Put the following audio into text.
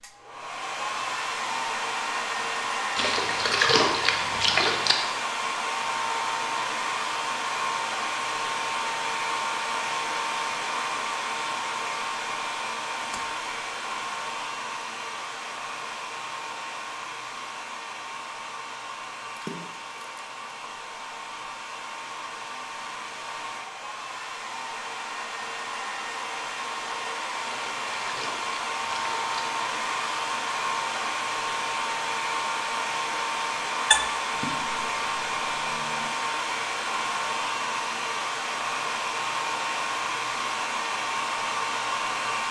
(no speech)